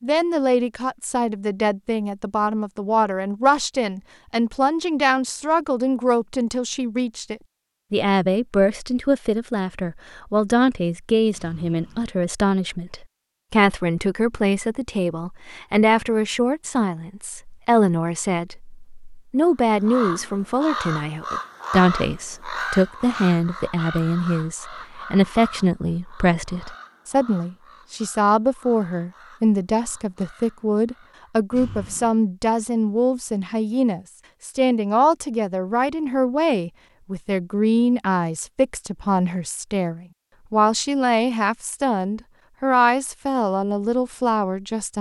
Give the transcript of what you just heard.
Then the lady caught sight of the dead thing at the bottom of the water and rushed in, and plunging down struggled and groped until she reached it. The abbé burst into a fit of laughter, while Dantes gazed on him in utter astonishment. Catherine took her place at the table, and after a short silence, Eleanor said, "No bad news from Fullerton, I hope." Dantes took the hand of the abbé in his, and affectionately pressed it. Suddenly, she saw before her, in the dusk of the thick wood, a group of some dozen wolves and hyenas, standing all together right in her way, with their green eyes fixed upon her staring. While she lay half stunned, her eyes fell on a little flower just